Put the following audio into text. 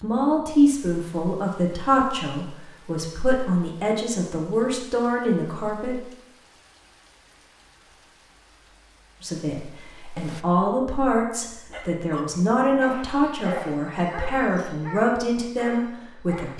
A small teaspoonful of the tacho was put on the edges of the worst darn in the carpet of it, and all the parts that there was not enough tacho for had paraffin rubbed into them with a